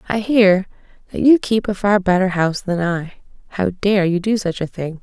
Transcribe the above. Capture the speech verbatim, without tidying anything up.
I hear that you keep a far better house than I. How dare you do such a thing?